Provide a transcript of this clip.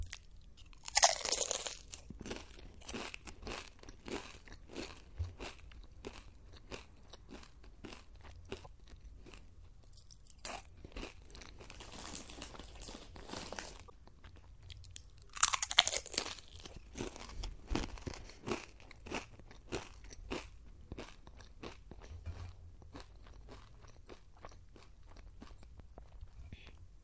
(no speech)